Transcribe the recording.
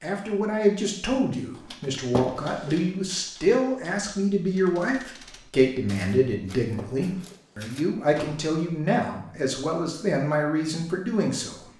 After what I have just told you, Mr. Walcott, do you still ask me to be your wife? Kate demanded indignantly. I can tell you now, as well as then, my reason for doing so.